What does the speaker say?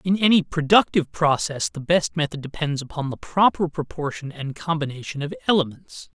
In any productive process, the best method depends upon the proper proportion and combination of elements.